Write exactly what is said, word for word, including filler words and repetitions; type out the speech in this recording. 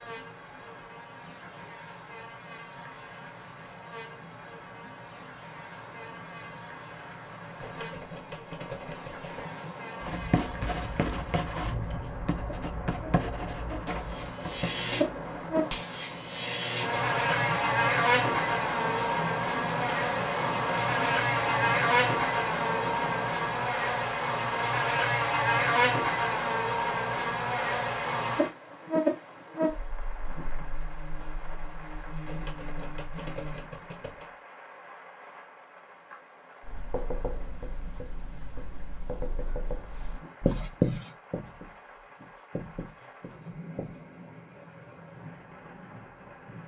(no speech)